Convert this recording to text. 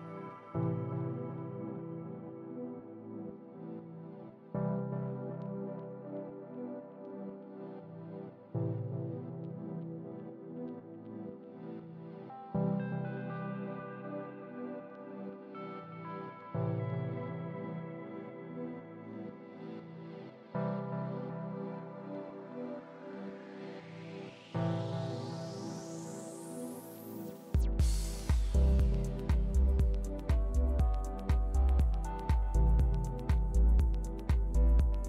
(no speech)